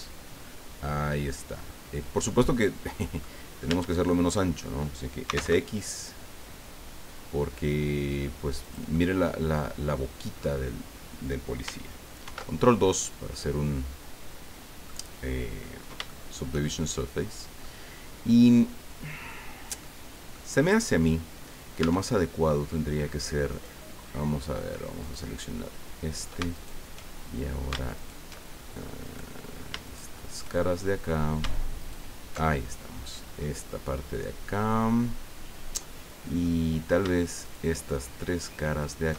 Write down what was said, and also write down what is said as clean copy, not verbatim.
Ahí está. Por supuesto que tenemos que hacerlo menos ancho, ¿no? Así que SX, porque pues miren la boquita del policía. Control 2 para hacer un subdivision surface. Y se me hace a mí que lo más adecuado tendría que ser, vamos a ver, vamos a seleccionar este y ahora estas caras de acá, ahí estamos, esta parte de acá y tal vez estas tres caras de acá